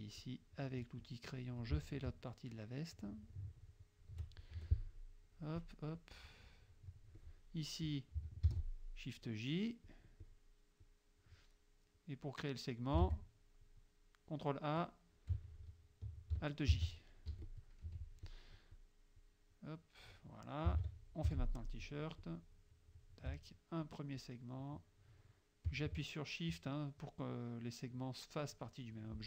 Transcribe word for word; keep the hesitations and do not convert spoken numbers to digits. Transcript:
Ici, avec l'outil crayon, je fais l'autre partie de la veste. Hop, hop. Ici, Shift J. Et pour créer le segment, contrôle A, Alt J. Hop, voilà. On fait maintenant le t-shirt. Tac, un premier segment. J'appuie sur Shift hein, pour que les segments fassent partie du même objet.